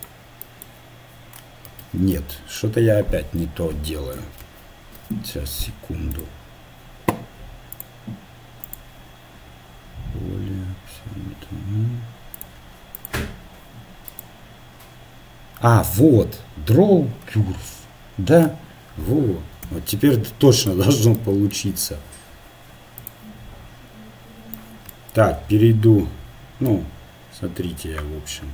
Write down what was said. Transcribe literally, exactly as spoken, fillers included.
Нет, что-то я опять не то делаю. Сейчас, секунду. Более... А, вот. Draw curve. Да? Вот. Вот теперь точно должно получиться. Так, перейду. Ну, смотрите, я в общем.